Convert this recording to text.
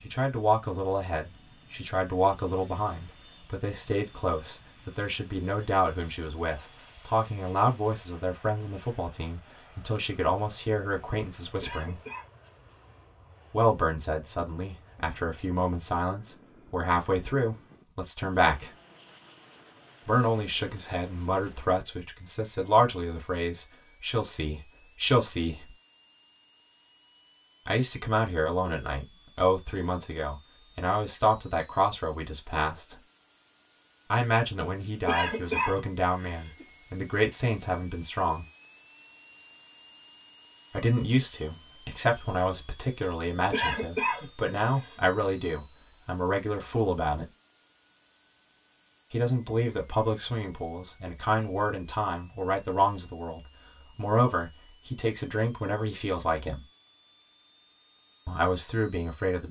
She tried to walk a little ahead, she tried to walk a little behind, but they stayed close, that there should be no doubt whom she was with, talking in loud voices of their friends on the football team, until she could almost hear her acquaintances whispering. "Well," Burns said suddenly, after a few moments' silence, "we're halfway through. Let's turn back." Burne only shook his head and muttered threats which consisted largely of the phrase, "She'll see. She'll see." I used to come out here alone at night, 3 months ago, and I always stopped at that crossroad we just passed. I imagine that when he died he was a broken down man, and the great saints haven't been strong. I didn't used to, except when I was particularly imaginative, but now I really do. I'm a regular fool about it. He doesn't believe that public swimming pools and a kind word in time will right the wrongs of the world. Moreover, he takes a drink whenever he feels like it. I was through being afraid of the